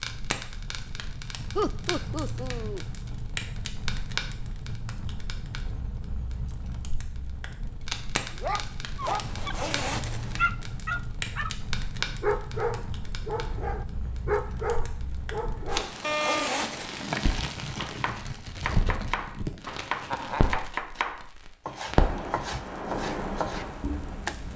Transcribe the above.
(no speech)